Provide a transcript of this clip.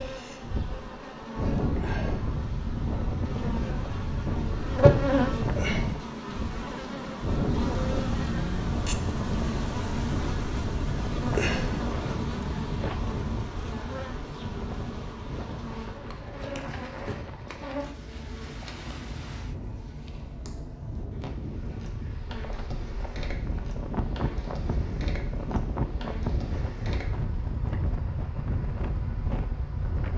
(no speech)